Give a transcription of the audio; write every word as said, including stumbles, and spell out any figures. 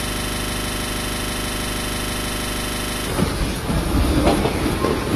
(no speech)